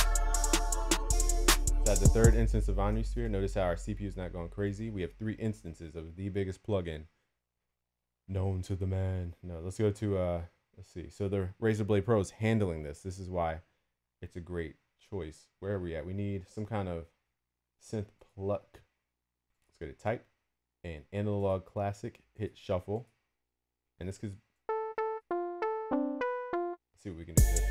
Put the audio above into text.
So at the third instance of OmniSphere, notice how our CPU is not going crazy. We have 3 instances of the biggest plugin known to the man. No, let's go to, let's see. So the Razer Blade Pro is handling this. This is why it's a great choice. Where are we at? We need some kind of synth pluck. Let's go to type and analog classic, hit shuffle. And this could, let's see what we can do here.